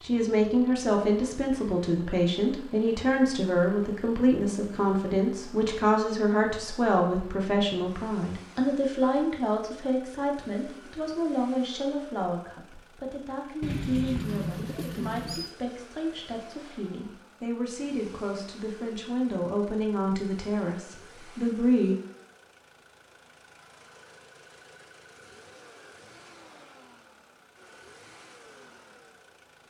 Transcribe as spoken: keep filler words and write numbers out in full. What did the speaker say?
She is making herself indispensable to the patient, and he turns to her with a completeness of confidence which causes her heart to swell with professional pride. Under the flying clouds of her excitement, it was no longer a shallow flower cup, but a darkening feeling ribbon that might suspect strange depths of feeling. They were seated close to the French window opening onto the terrace. The Brie,